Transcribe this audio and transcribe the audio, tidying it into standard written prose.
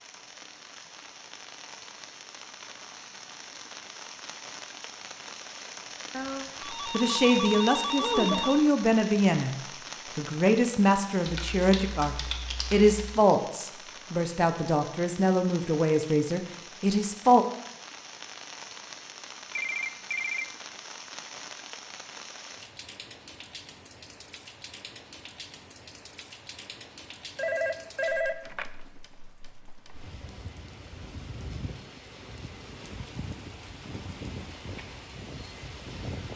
To the shade the illustrious Antonio Benevieni, the greatest master of the chirurgic art. It is false, burst out the doctor as Nello moved away his razor. It is false.